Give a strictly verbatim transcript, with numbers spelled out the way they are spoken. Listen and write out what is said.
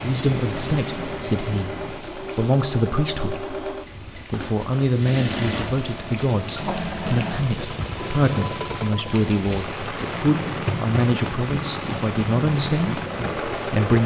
"The wisdom of the state," said he, "belongs to the priesthood. Therefore only the man who is devoted to the gods can obtain it. Pardon me, most worthy lord. Could I manage a province if I did not understand, and bring